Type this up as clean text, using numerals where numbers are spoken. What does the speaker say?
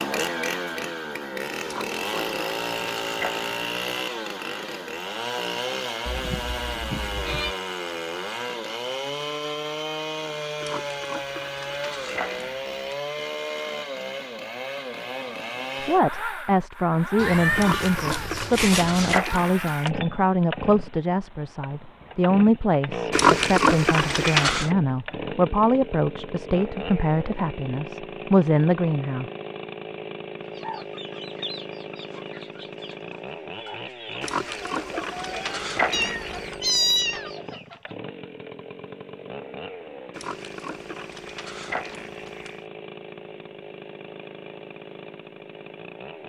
What? Asked Bronzy in intense interest, slipping down out of Polly's arms and crowding up close to Jasper's side, the only place, except in front of the grand piano, where Polly approached a state of comparative happiness, was in the greenhouse.